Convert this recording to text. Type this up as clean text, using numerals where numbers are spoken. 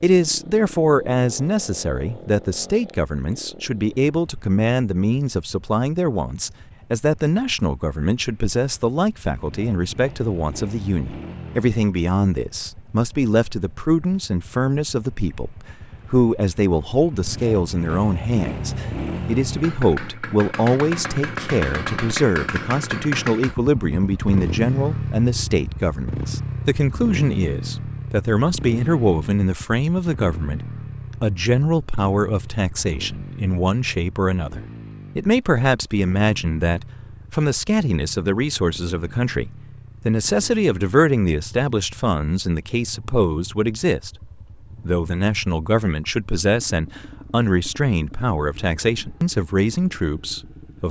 It is therefore as necessary that the state governments should be able to command the means of supplying their wants as that the national government should possess the like faculty in respect to the wants of the Union. Everything beyond this must be left to the prudence and firmness of the people, who, as they will hold the scales in their own hands, it is to be hoped will always take care to preserve the constitutional equilibrium between the general and the state governments. The conclusion is that there must be interwoven in the frame of the government a general power of taxation in one shape or another. It may perhaps be imagined that, from the scantiness of the resources of the country, the necessity of diverting the established funds in the case supposed would exist, though the national government should possess an unrestrained power of taxation, of raising troops, of